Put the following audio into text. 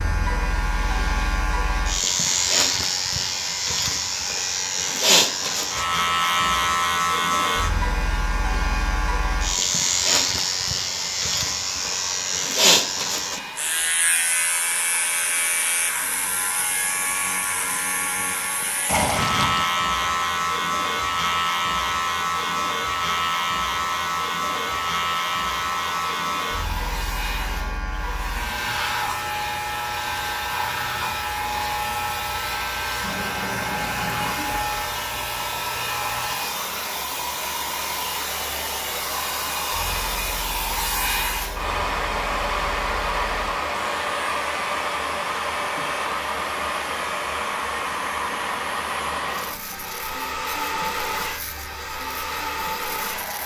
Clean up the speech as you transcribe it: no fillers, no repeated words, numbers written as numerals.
(no speech)